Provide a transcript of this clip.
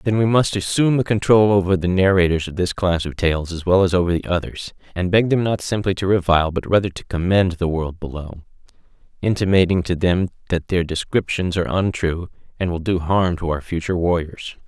then we must assume the control over the narrators of this class of tales as well as over the others, and beg them not simply to revile but rather to commend the world below, intimating to them that their descriptions are untrue and will do harm to our future warriors.